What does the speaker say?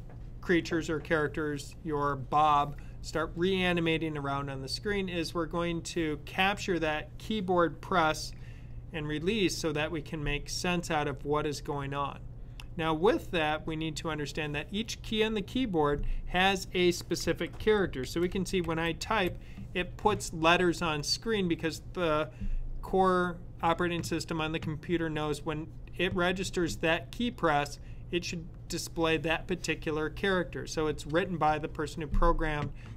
creatures or characters, your Bob, start reanimating around on the screen is we're going to capture that keyboard press and release so that we can make sense out of what is going on. Now with that, we need to understand that each key on the keyboard has a specific character. So we can see when I type, it puts letters on screen because the core operating system on the computer knows when it registers that key press, it should display that particular character. So it's written by the person who programmed